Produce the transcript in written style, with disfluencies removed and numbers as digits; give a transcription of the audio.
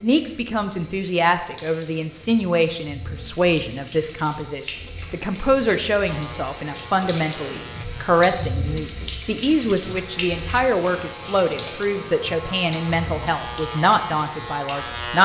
Niecks becomes enthusiastic over the insinuation and persuasion of this composition, the composer showing himself in a fundamentally caressing mood. The ease with which the entire work is floated proves that Chopin in mental health was not daunted by large